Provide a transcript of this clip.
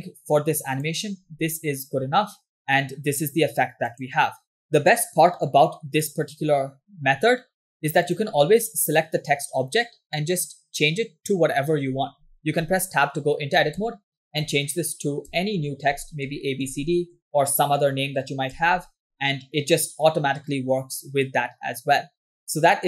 For this animation, this is good enough, and this is the effect that we have. The best part about this particular method is that you can always select the text object and just change it to whatever you want. You can press tab to go into edit mode and change this to any new text, maybe ABCD or some other name that you might have, and it just automatically works with that as well. So that